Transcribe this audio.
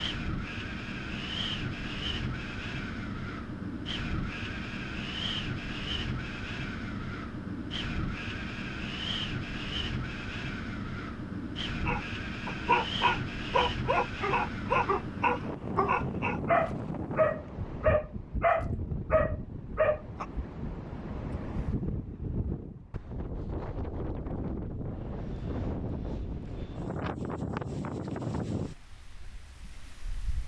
(no speech)